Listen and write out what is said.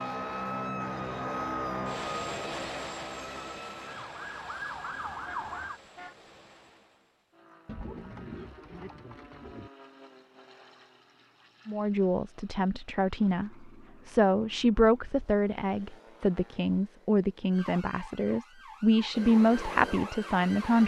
More jewels to tempt Troutina. So she broke the third egg, said the kings or the king's ambassadors. We should be most happy to sign the contract.